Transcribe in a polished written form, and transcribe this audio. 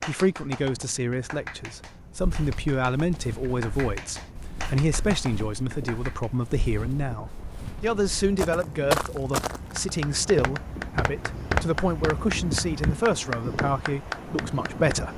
He frequently goes to serious lectures, something the pure alimentive always avoids, and he especially enjoys them if they deal with the problem of the here and now. The others soon develop girth, or the sitting still habit, to the point where a cushioned seat in the first row of the parquet looks much better.